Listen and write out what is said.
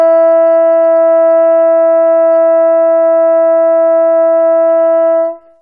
(no speech)